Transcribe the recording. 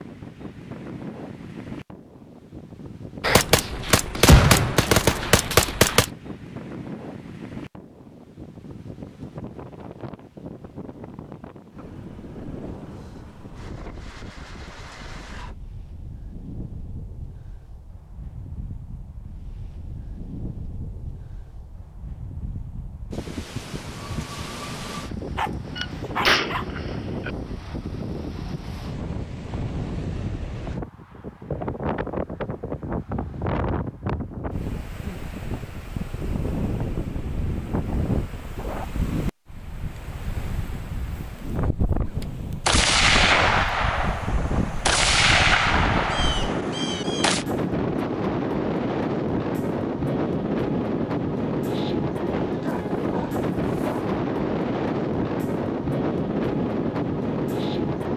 (no speech)